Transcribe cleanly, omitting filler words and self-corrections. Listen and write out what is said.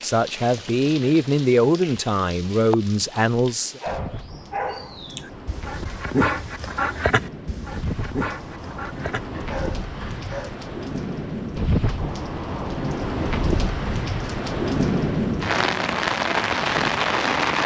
Such have been, even in the olden time, Rome's annals.